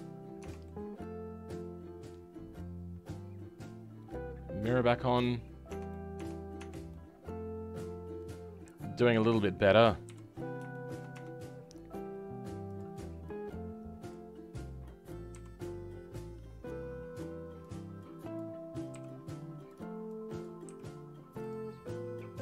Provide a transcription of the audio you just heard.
Mirror back on. Doing a little bit better.